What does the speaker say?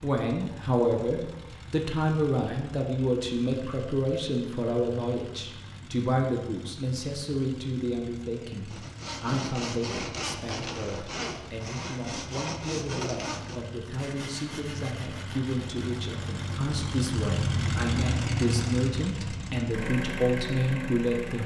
When, however, the time arrived that we were to make preparation for our voyage, to buy the goods necessary to the undertaking, I found vacant the Spanish world, and not one little left of the 1,000 sequins I had given to each of them. Past this way, I met this merchant and the good old man who led the